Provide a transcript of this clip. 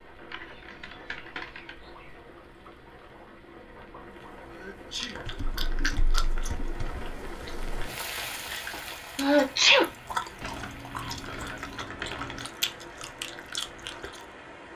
(no speech)